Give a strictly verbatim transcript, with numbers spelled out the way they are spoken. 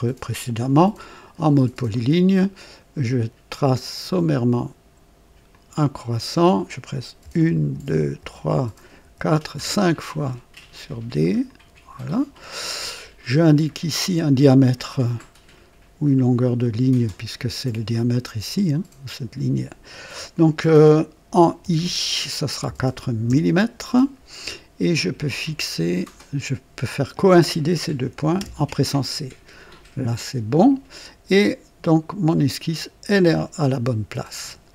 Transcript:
précédemment, en mode polyligne, je trace sommairement un croissant, je presse une, deux, trois, quatre, cinq fois sur D, voilà. J'indique ici un diamètre ou une longueur de ligne, puisque c'est le diamètre ici, hein, cette ligne. Donc euh, en I, ça sera quatre millimètres, et je peux fixer, je peux faire coïncider ces deux points en pressant C. Là c'est bon, et donc mon esquisse, elle est à la bonne place.